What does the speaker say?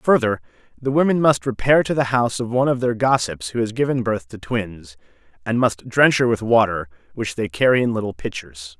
Further, the women must repair to the house of one of their gossips who has given birth to twins, and must drench her with water, which they carry in little pitchers.